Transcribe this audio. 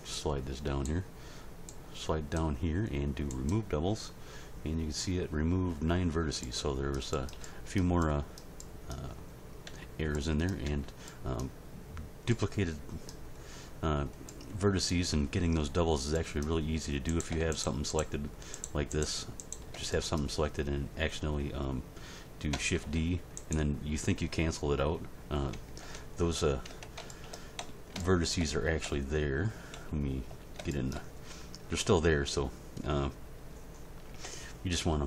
slide this down here, slide down here and do remove doubles, and you can see it removed 9 vertices. So there was a few more errors in there, and duplicated vertices and getting those doubles is actually really easy to do if you have something selected like this. Just have something selected and accidentally do Shift D, and then you think you cancel it out. Those vertices are actually there. Let me get in. They're still there, so you just want to